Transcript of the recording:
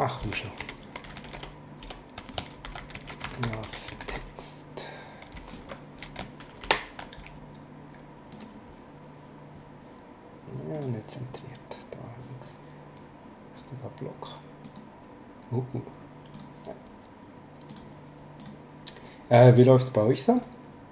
Ach, komm schon. Auf Text. Ja, nicht zentriert. Da links. Echt sogar Block. Wie läuft es bei euch so?